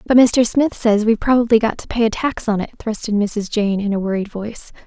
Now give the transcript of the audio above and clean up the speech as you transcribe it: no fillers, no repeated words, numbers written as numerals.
"But Mr. Smith says we've probably got to pay a tax on it," thrust in Mrs. Jane in a worried voice.